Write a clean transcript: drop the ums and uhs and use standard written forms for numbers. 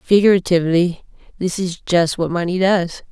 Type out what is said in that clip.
Figuratively, this is just what money does.